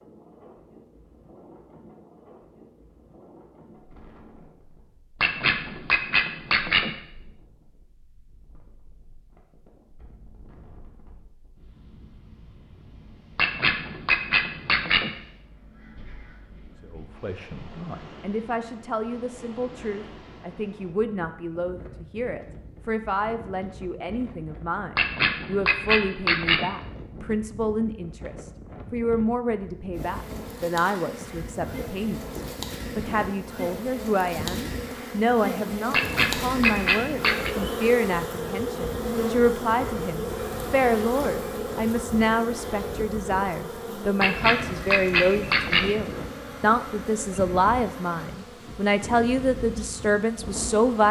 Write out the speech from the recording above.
Flesh and blood. And if I should tell you the simple truth, I think you would not be loath to hear it. For if I've lent you anything of mine, you have fully paid me back, principal and interest, for you were more ready to pay back than I was to accept the payment. But have you told her who I am? No, I have not, upon my word, in fear and apprehension. But you reply to him, Fair Lord, I must now respect your desire, though my heart is very loath to yield. Not that this is a lie of mine, when I tell you that the disturbance was so violent